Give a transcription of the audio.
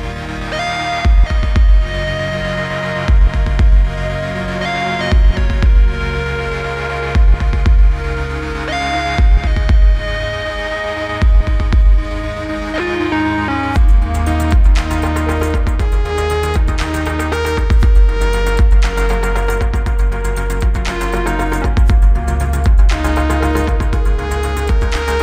(no speech)